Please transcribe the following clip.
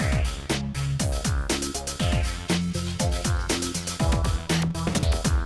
(no speech)